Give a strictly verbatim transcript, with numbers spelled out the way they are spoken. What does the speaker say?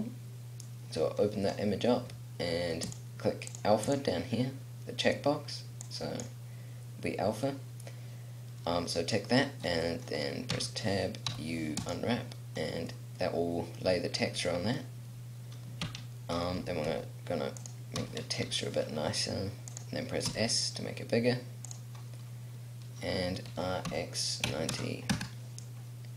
So I'll open that image up and click alpha down here, the checkbox, so it'll be alpha. Um, so tick that and then press tab, you unwrap, and that will lay the texture on that. Um, then we're going to make the texture a bit nicer, and then press S to make it bigger, and R X ninety